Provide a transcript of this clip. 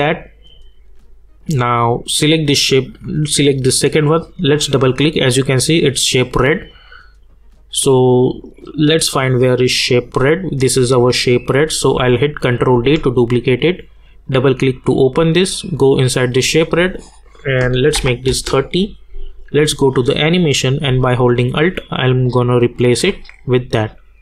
that. Now select this shape, select the second one. Let's double click. As you can see, it's shape red. So let's find where is shape red. This is our shape red. So I'll hit Ctrl D to duplicate it. Double click to open this. Go inside the shape red and let's make this 30. Let's go to the animation, and by holding Alt, I'm gonna replace it with that.